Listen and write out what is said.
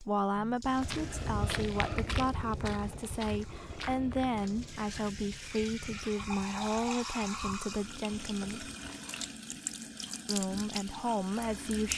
While I'm about to I'll see what the Clodhopper has to say, and then I shall be free to give my whole attention to the gentleman. Room and home as usual.